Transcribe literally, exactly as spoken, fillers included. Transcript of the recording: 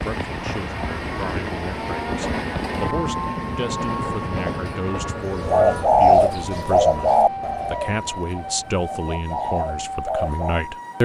fretful children crying in their cradles. The horse, destined for the necker, dozed forlorn in the field of his imprisonment. The cats waited stealthily in corners for the coming night.